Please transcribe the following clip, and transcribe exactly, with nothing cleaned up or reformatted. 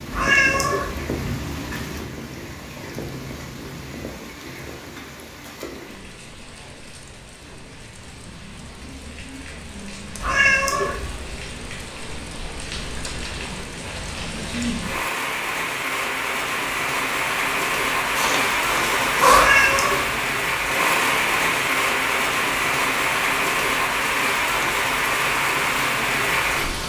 (no speech)